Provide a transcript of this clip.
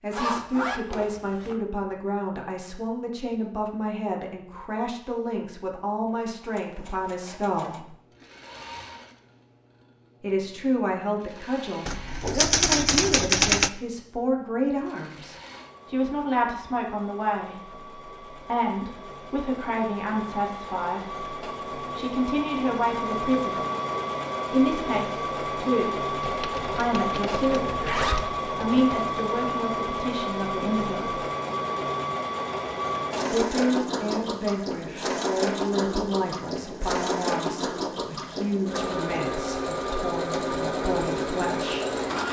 As he stooped to place my flute upon the ground, I swung the chain above my head and crashed the links with all my strength upon his skull. It is true I held the cudgel, but what could I do with it against his 4 great arms? She was not allowed to smoke on the way, and, with her craving unsatisfied, she continued her way to the prison. In this case, too, I am at your service. I mean as the working of the petition of the emigrants. Victors and vanquished rolled limp and lifeless upon the logs, a huge mass of torn and burned flesh.